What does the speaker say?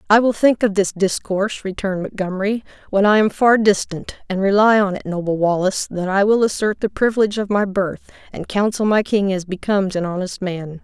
"I will think of this discourse," returned Montgomery, "when I am far distant, and rely on it, noble Wallace, that I will assert the privilege of my birth, and counsel my king as becomes an honest man."